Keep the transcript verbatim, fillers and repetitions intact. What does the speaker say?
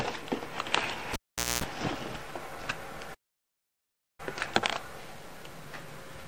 (no speech)